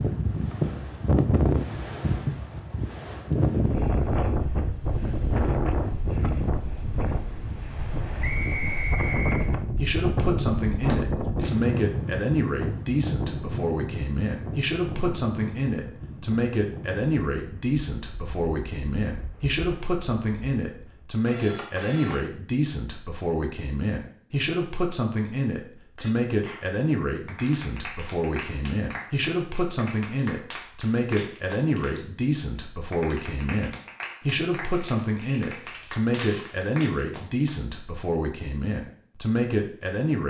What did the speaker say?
He should have put something in it to make it, at any rate, decent before we came in. He should have put something in it to make it, at any rate, decent before we came in. He should have put something in it to make it, at any rate, decent before we came in. He should have put something in it to make it, at any rate, decent before we came in. He should have put something in it to make it, at any rate, decent before we came in. He should have put something in it to make it, at any rate, decent before we came in. To make it, at any rate,